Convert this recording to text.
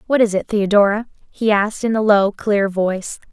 "What is it, Theodora?" he asked in a low, clear voice.